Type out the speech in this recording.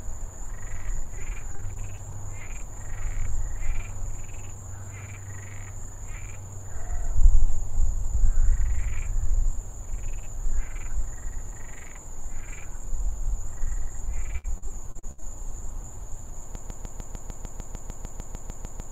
(no speech)